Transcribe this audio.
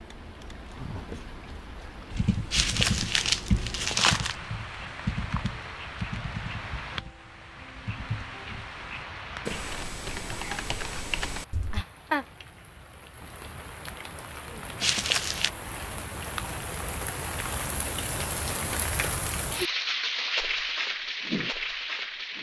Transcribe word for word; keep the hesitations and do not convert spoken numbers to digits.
(no speech)